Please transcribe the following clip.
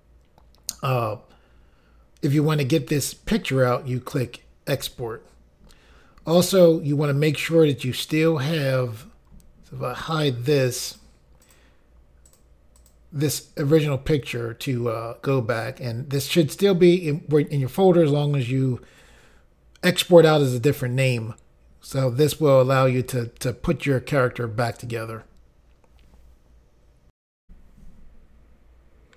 If you want to get this picture out, you click export. Also, you want to make sure that you still have, so if I hide this original picture to go back, and this should still be in your folder as long as you export out as a different name. So this will allow you to put your character back together.